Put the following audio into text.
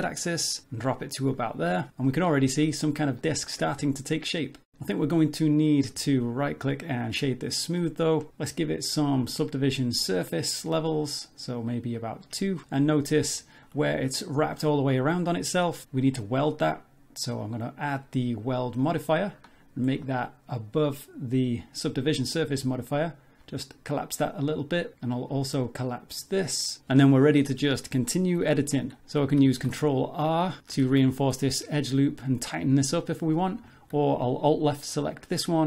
axis and drop it to about there. And we can already see some kind of disc starting to take shape. I think we're going to need to right click and shade this smooth though. Let's give it some subdivision surface levels, so maybe about 2. And notice where it's wrapped all the way around on itself, we need to weld that. So I'm going to add the weld modifier and make that above the subdivision surface modifier. Just collapse that a little bit, and I'll also collapse this. And then we're ready to just continue editing. So I can use Control R to reinforce this edge loop and tighten this up if we want, or I'll Alt left select this one